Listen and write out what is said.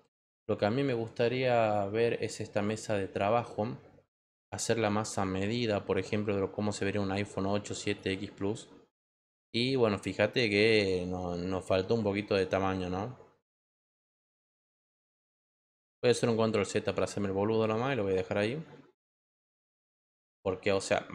Lo que a mí me gustaría ver es esta mesa de trabajo, hacerla más a medida, por ejemplo, de cómo se vería un iPhone 8, 7X Plus. Y bueno, fíjate que nos faltó un poquito de tamaño, ¿no? Voy a hacer un control Z para hacerme el boludo nomás y lo voy a dejar ahí. Porque, o sea,